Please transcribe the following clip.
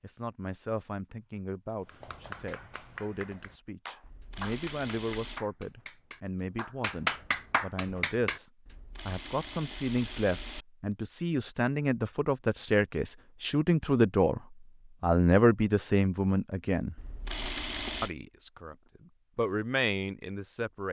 "It's not myself I'm thinking about," she said, goaded into speech. "Maybe my liver was torpid, and maybe it wasn't. But I know this. I have got some feelings left, and to see you standing at the foot of that staircase, shooting through the door, I'll never be the same woman again." Body is corrupted, but remain in the separation